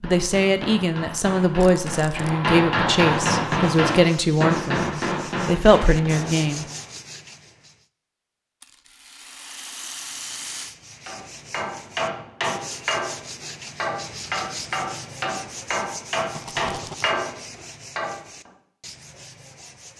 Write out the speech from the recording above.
They say at Egan that some of the boys this afternoon gave up the chase because it was getting too warm for them. They felt pretty near the game.